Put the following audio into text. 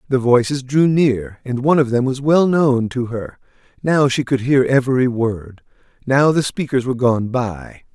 The voices drew near, and one of them was well known to her. Now she could hear every word. Now the speakers were gone by.